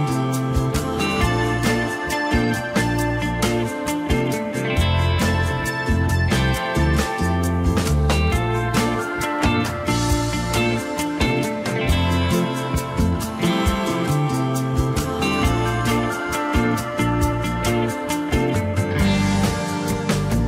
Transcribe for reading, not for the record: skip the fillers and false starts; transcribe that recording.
(no speech)